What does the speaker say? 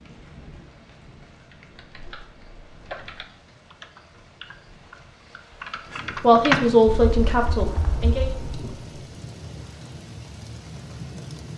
While his was all floating capital. Engage.